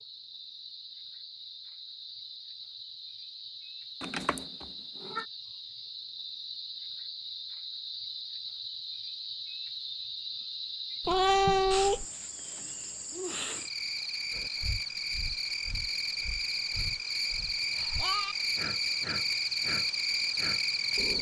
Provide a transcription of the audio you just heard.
(no speech)